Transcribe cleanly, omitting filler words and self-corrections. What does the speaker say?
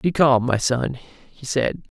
"You calm, my son," he said.